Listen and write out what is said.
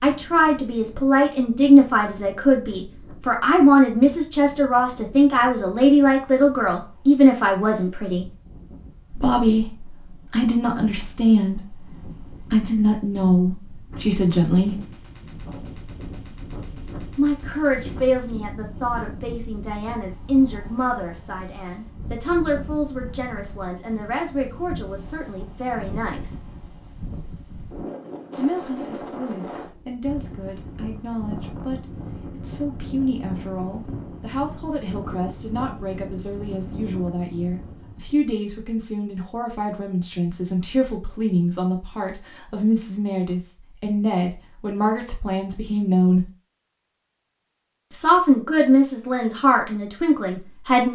I tried to be as polite and dignified as I could be, for I wanted Mrs. Chester Ross to think I was a ladylike little girl, even if I wasn't pretty. Bobby, I did not understand. I did not know, she said gently. My courage fails me at the thought of facing Diana's injured mother, sighed Anne. The tumblerfuls were generous ones, and the raspberry cordial was certainly very nice. The Mill House is good, and does good, I acknowledge, but it's so puny after all. The household at Hillcrest did not break up as early as usual that year. A few days were consumed in horrified remonstrances and tearful pleadings on the part of Mrs. Merideth and Ned when Margaret's plans became known. Softened good Mrs. Lynde's heart in a twinkling, hadn't